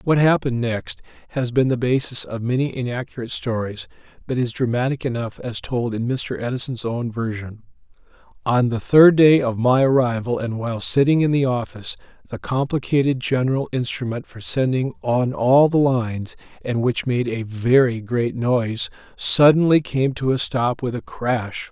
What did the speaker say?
What happened next has been the basis of many inaccurate stories, but is dramatic enough as told in Mr. Edison's own version. On the third day of my arrival, and while sitting in the office, the complicated general instrument for sending on all the lines, and which made a very great noise, suddenly came to a stop with a crash.